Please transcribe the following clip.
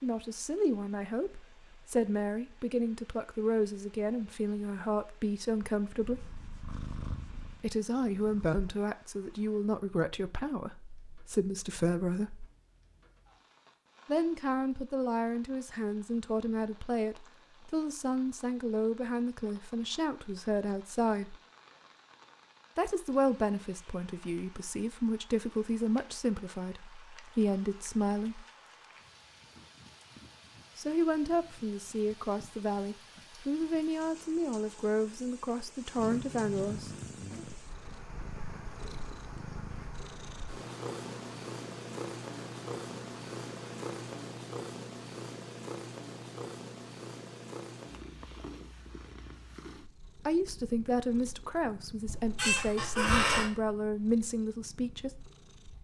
"Not a silly one, I hope," said Mary, beginning to pluck the roses again and feeling her heart beat uncomfortably. "It is I who am bound to act so that you will not regret your power," said Mr. Fairbrother. Then Karen put the lyre into his hands and taught him how to play it, till the sun sank low behind the cliff and a shout was heard outside. "That is the well-beneficed point of view, you perceive, from which difficulties are much simplified," he ended, smiling. So he went up from the sea across the valley, through the vineyards and the olive groves and across the torrent of Anros. I used to think that of Mr. Kraus, with his empty face and neat umbrella and mincing little speeches.